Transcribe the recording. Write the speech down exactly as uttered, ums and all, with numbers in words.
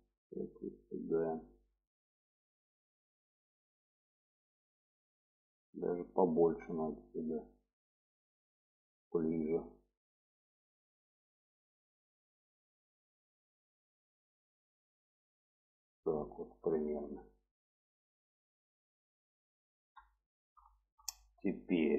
Даже побольше надо сюда. Ближе. Так вот примерно. Теперь